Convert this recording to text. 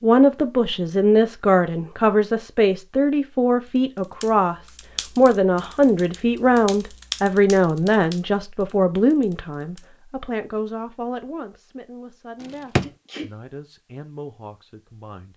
One of the bushes in this garden covers a space 34 feet across, more than 100 feet round. Every now and then, just before blooming time, a plant goes off all at once, smitten with sudden death. Oneidas and Mohawks had combined